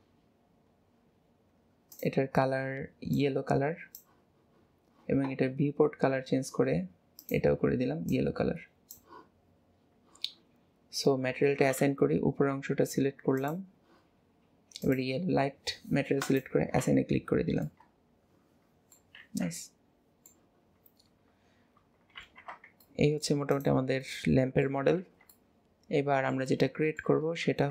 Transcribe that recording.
এটার colour yellow colour এবং এটার ভিউপোর্ট কালার চেঞ্জ করে এটাও করে দিলাম ইয়েলো কালার। সো ম্যাটেরিয়ালটা অ্যাসাইন করি, উপরের অংশটা সিলেক্ট করলাম, এবার ইয়েলো লাইট ম্যাটেরিয়াল সিলেক্ট করে অ্যাসাইনে ক্লিক করে দিলাম। নাইস। এই হচ্ছে মোটামুটি আমাদের ল্যাম্পের মডেল। এবার আমরা যেটা ক্রিয়েট করব সেটা